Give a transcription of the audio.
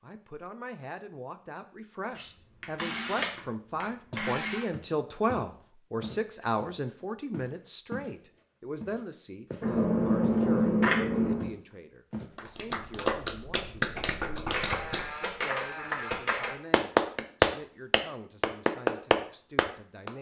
I put on my hat and walked out refreshed, having slept from 5:20 until 12, or 6 hours and 40 minutes straight. It was then the seat of Martin Curran, an Indian trader, the same Curran from Washington who used to declared in the mission of the name. Commit your tongue to some scientific student of Dynamics.